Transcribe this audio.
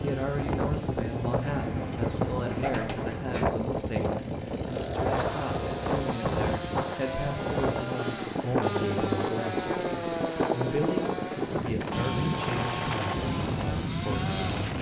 He had already noticed the man long hat that still adhered to the head of the Mustang, and a strange thought that sitting in there had passed through his mind. Only being in the grass between. When Billy could see a startling change happen for his mind.